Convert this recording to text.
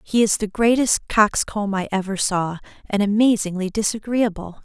He is the greatest coxcomb I ever saw, and amazingly disagreeable.